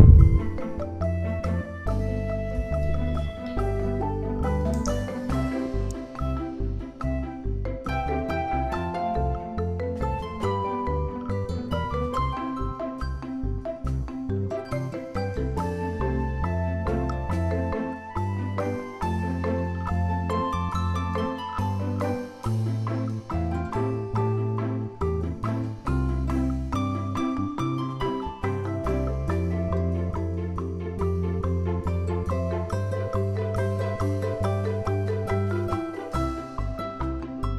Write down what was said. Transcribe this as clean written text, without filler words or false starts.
(no speech)